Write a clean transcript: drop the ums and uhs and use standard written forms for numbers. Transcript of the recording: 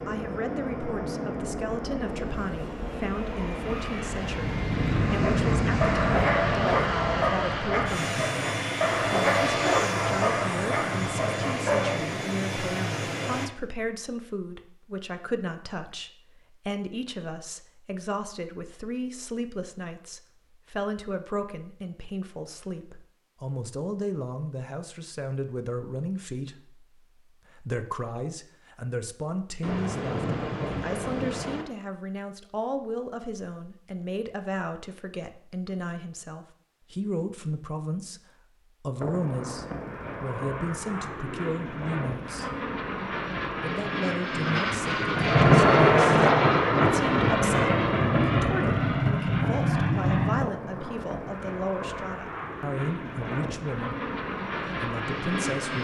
I have read the reports of the skeleton of Trapani, found in the 14th century, and which was at the time identified with that of Polyphemus, and the history of the giant nerve in the 16th century near Palermo. Hans prepared some food, which I could not touch, and each of us, exhausted with 3 sleepless nights, fell into a broken and painful sleep. Almost all day long the house resounded with their running feet, their cries, and their spontaneous laughter. The Icelander seemed to have renounced all will of his own and made a vow to forget and deny himself. He wrote from the province of Voronezh, where he had been sent to procure new notes. But that letter did not set the Countess at ease. It seemed upset, contorted, and convulsed by a violent upheaval of the lower strata. Marrying a rich woman, and that the princess was